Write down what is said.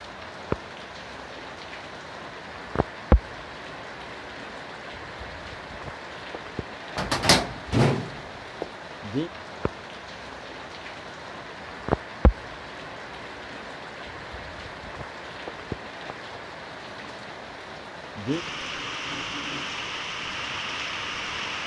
Vite.